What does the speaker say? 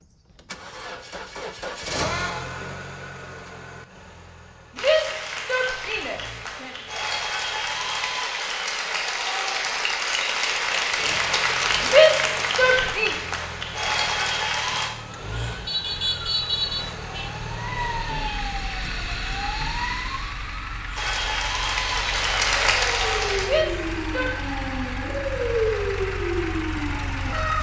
Mr. Penis. Mr. Pete.